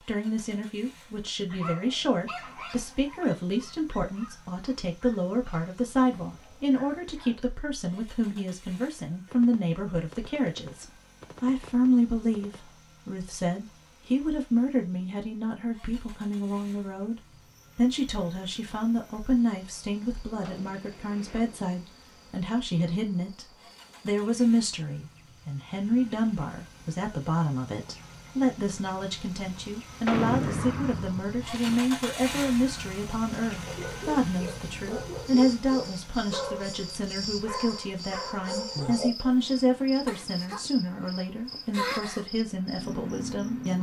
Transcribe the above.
During this interview, which should be very short, the speaker of least importance ought to take the lower part of the sidewalk in order to keep the person with whom he is conversing from the neighborhood of the carriages. "I firmly believe," Ruth said, "he would have murdered me had he not heard people coming along the road." Then she told how she found the open knife stained with blood at Margaret Carne's bedside, and how she had hidden it. There was a mystery, and Henry Dunbar was at the bottom of it. Let this knowledge content you, and allow the secret of the murder to remain forever a mystery upon earth. God knows the truth, and has doubtless punished the wretched sinner who was guilty of that crime, as he punishes every other sinner sooner or later in the course of his ineffable wisdom.